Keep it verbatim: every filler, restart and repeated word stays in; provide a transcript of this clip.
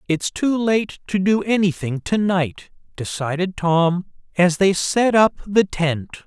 "It's too late to do anything tonight," decided Tom as they set up the tent.